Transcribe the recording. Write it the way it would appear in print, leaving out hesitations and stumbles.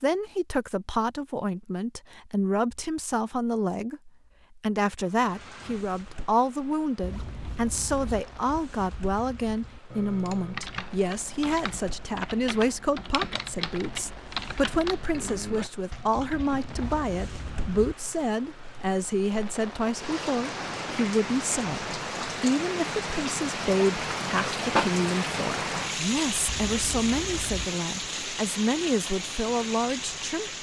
Then he took the pot of ointment and rubbed himself on the leg, and after that he rubbed all the wounded, and so they all got well again in a moment. Yes, he had such a tap in his waistcoat pocket, said Boots. But when the princess wished with all her might to buy it, Boots said, as he had said twice before, he wouldn't sell it, even if the princess paid half the kingdom for it. Yes, ever so many, said the lad, as many as would fill a large church.